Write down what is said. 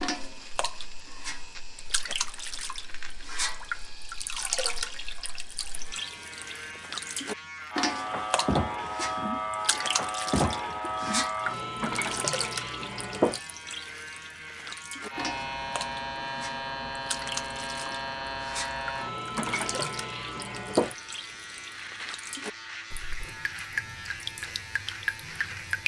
(no speech)